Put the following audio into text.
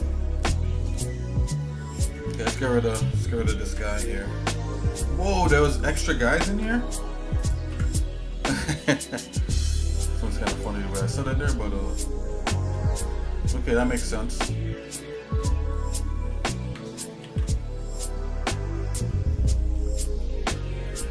Okay, let's get rid of this guy here. Whoa, there was extra guys in here? Sounds kind of funny the way I said it there, but okay, that makes sense.